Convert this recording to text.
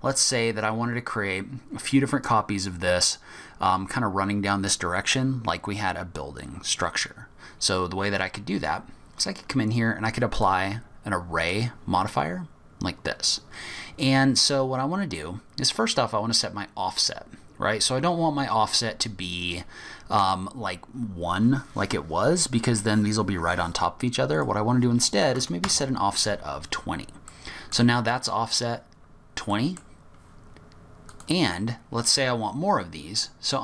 let's say that I wanted to create a few different copies of this kind of running down this direction like we had a building structure. So the way that I could do that is I could come in here and I could apply an array modifier like this. And so what I want to do is first off I want to set my offset, right? So I don't want my offset to be like 1 like it was, because then these will be right on top of each other. What I want to do instead is maybe set an offset of 20. So now that's offset 20. And let's say I want more of these. So